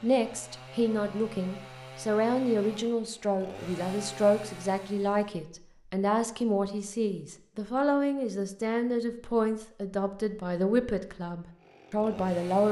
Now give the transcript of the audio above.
Next, Pin Not Looking, surround the original stroke with other strokes exactly like it and ask him what he sees. The following is the standard of points adopted by the Whippet Club, controlled by the lower